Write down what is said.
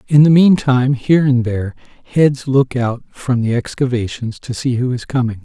In the meantime, here and there, heads look out from the excavations to see who is coming.